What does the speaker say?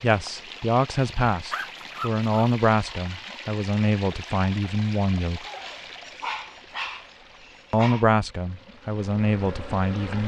Yes, the ox has passed, for in all Nebraska I was unable to find even one yoke. All Nebraska I was unable to find even